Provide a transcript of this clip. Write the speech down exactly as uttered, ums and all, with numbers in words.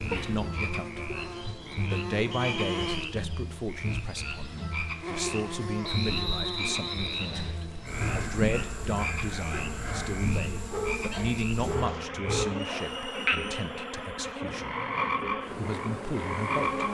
It's not yet up to him. Though day by day, as his desperate fortunes press upon him, his thoughts are being familiarized with something akin to it. A dread, dark design still lay, but needing not much to assume shape and tempt to execution. Who has been pulling her boat?